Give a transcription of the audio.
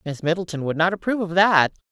Miss Middleton would not approve of that.